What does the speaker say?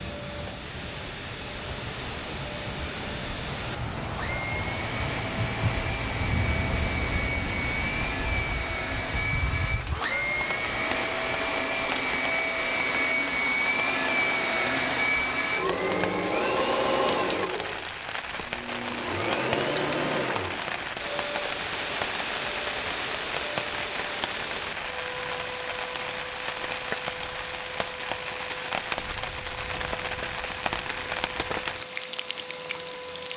(no speech)